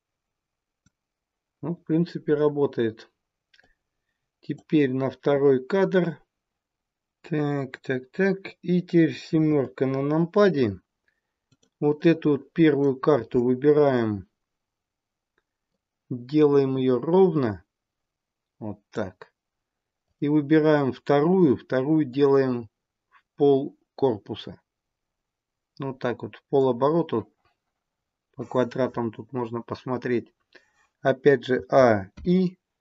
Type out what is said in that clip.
Ну, в принципе, работает. Теперь на второй кадр. Так. И теперь 7 на нампаде. Вот эту вот первую карту выбираем. Делаем ее ровно. Вот так. И выбираем вторую. Вторую делаем в пол корпуса. Вот так вот в полоборота. По квадратам тут можно посмотреть. Опять же А, И.